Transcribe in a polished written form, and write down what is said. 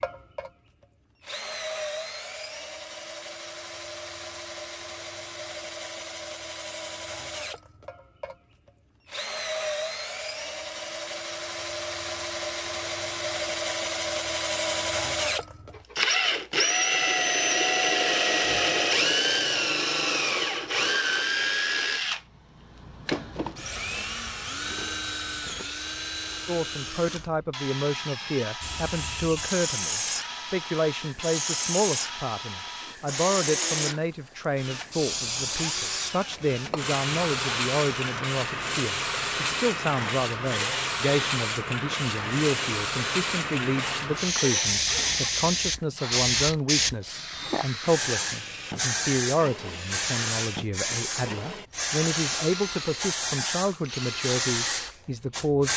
Source and prototype of the emotion of fear happened to occur to me. Speculation plays the smallest part in it. I borrowed it from the native train of thought of the people. Such then is our knowledge of the origin of neurotic fear. It still sounds rather vague. Negation of the conditions of real fear consistently leads to the conclusion that consciousness of one's own weakness and helplessness, inferiority in the terminology of Adler, when it is able to persist from childhood to maturity, is the cause